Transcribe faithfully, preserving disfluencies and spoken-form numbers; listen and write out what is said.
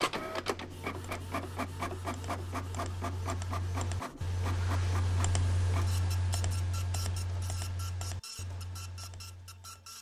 (no speech)